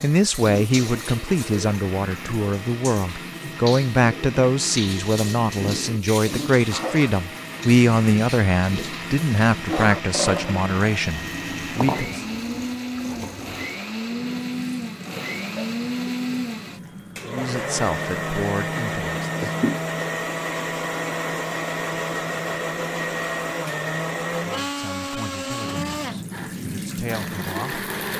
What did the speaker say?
In this way, he would complete his underwater tour of the world, going back to those seas where the Nautilus enjoyed the greatest freedom. We, on the other hand, didn't have to practice such moderation. We could... itself that poured into us. Some 20 kilograms. Its tail cut off,